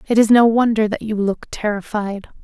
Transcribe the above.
It is no wonder that you look terrified.